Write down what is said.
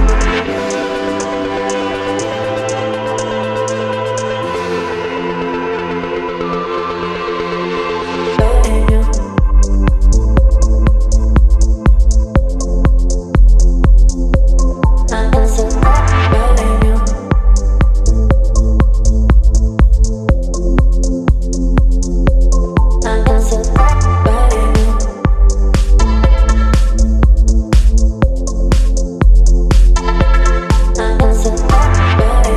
(no speech)